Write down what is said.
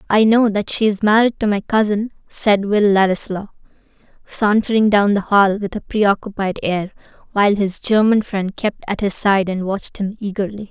"I know that she is married to my cousin," said Will Ladislaw, sauntering down the hall with a preoccupied air, while his German friend kept at his side and watched him eagerly.